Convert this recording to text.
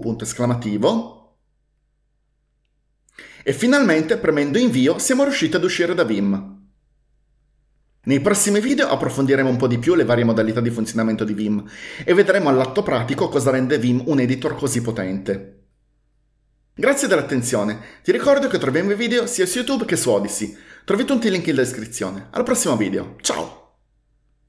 punto esclamativo. E finalmente, premendo invio, siamo riusciti ad uscire da Vim. Nei prossimi video approfondiremo un po' di più le varie modalità di funzionamento di Vim e vedremo all'atto pratico cosa rende Vim un editor così potente. Grazie dell'attenzione, ti ricordo che troviamo i video sia su YouTube che su Odyssey. Trovi tutti i link in descrizione. Al prossimo video, ciao!